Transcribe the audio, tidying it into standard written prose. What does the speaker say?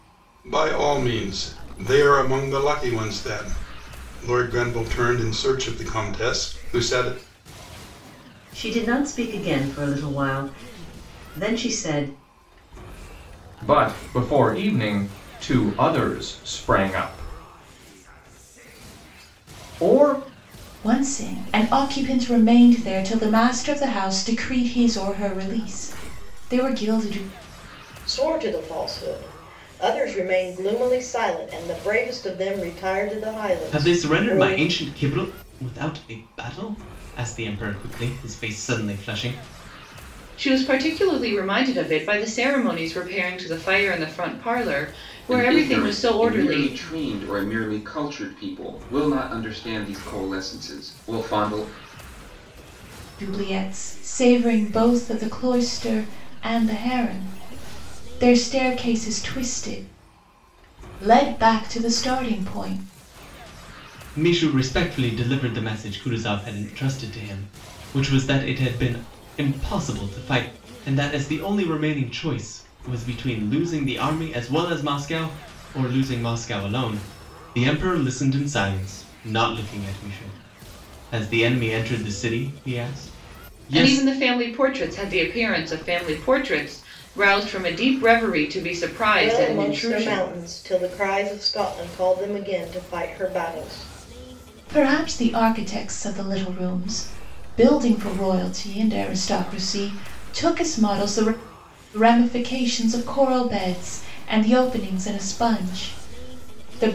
By all means. They are among the lucky ones then. Lord Grenville turned in search of the Comtesse, who said... She did not speak again for a little while. Then she said... But before evening, 2 others sprang up. Or... Once in, an occupant remained there till the master of the house decreed his or her release. They were gilded... Swore to the falsehood. Others remained gloomily silent, and the bravest of them retired to the highlands. Have they surrendered my ancient Kibble without a battle? Asked the Emperor quickly, his face suddenly flushing. She was particularly reminded of it by the ceremonies repairing to the fire in the front parlor, where everything was so orderly. Merely trained or merely cultured people will not understand these coalescences, will fondle oubliettes, savoring both of the cloister and the harem. Their staircases twisted, led back to the starting point. Mishu respectfully delivered the message Kutuzov had entrusted to him, which was that it had been impossible to fight, and that as the only remaining choice was between losing the army as well as Moscow, or losing Moscow alone. The Emperor listened in silence, not looking at Mishu. Has the enemy entered the city? He asked. Yes. And even the family portraits had the appearance of family portraits, roused from a deep reverie to be surprised at an intrusion. The mountains, till the cries of Scotland called them again to fight her battles. Perhaps the architects of the little rooms, building for royalty and aristocracy, took as models the ramifications of coral beds and the openings in a sponge. The